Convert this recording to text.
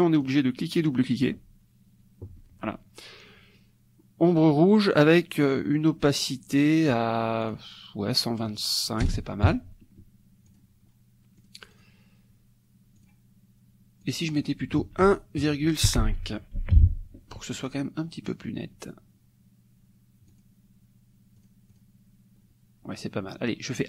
on est obligé de cliquer, double-cliquer. Voilà. Ombre rouge avec une opacité à 125, c'est pas mal. Et si je mettais plutôt 1,5 pour que ce soit quand même un petit peu plus net. Ouais, c'est pas mal. Allez, je fais